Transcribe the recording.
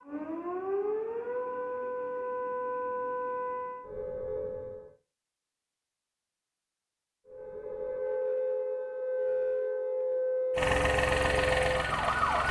(no speech)